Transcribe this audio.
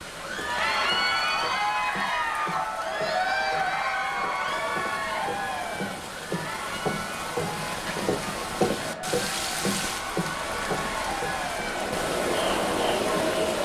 (no speech)